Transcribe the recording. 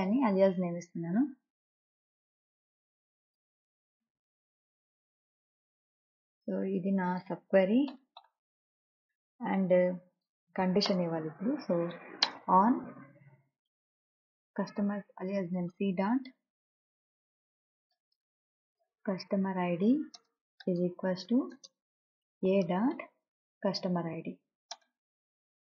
అని alias name ఇస్తున్నాను. So ఇది నా సబ్ క్వెరీ అండ్ కండిషన్ ఇవ్వాలి ఇప్పుడు. So on customer alias name c dot customer id is equals to a dot customer id.